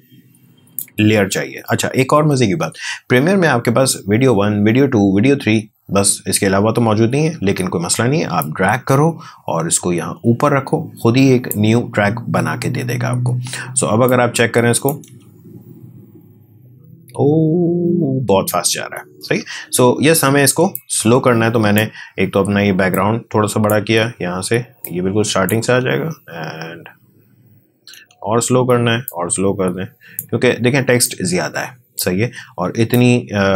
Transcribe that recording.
Layer चाहिए। अच्छा, एक और मज़े की बात, प्रीमियर में आपके पास वीडियो 1, वीडियो 2, वीडियो 3, बस इसके अलावा तो मौजूद नहीं है, लेकिन कोई मसला नहीं है, आप ड्रैग करो और इसको यहाँ ऊपर रखो, खुद ही एक न्यू ट्रैक बना के दे देगा आपको। सो अब अगर आप चेक करें इसको, बहुत फास्ट जा रहा है, सही। सो यस, हमें इसको स्लो करना है, तो मैंने एक तो अपना ये बैकग्राउंड थोड़ा सा बड़ा किया, यहाँ से ये बिल्कुल स्टार्टिंग से आ जाएगा, एंड और स्लो करना है और स्लो कर दें, क्योंकि देखें टेक्स्ट ज़्यादा है, सही है, और इतनी